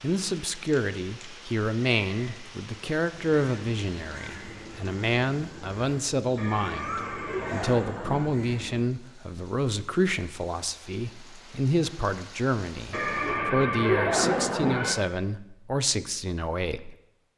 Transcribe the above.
In this obscurity he remained with the character of a visionary and a man of unsettled mind until the promulgation of the Rosicrucian philosophy in his part of Germany toward the year 1607 or 1608.